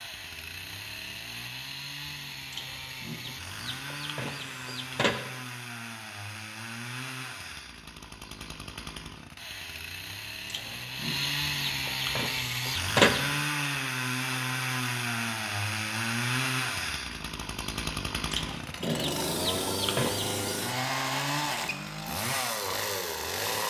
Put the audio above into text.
(no speech)